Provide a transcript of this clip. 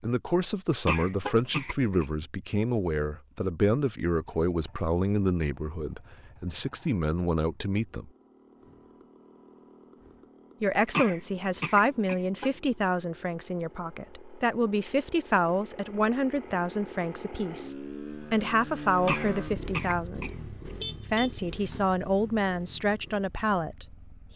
In the course of the summer, the French at Three Rivers became aware that a band of Iroquois was prowling in the neighborhood, and 60 men went out to meet them. Your Excellency has 5,050,000 francs in your pocket. That will be 50 fowls at 100,000 francs apiece, and half a fowl for the 50,000. Fancied he saw an old man stretched on a pallet.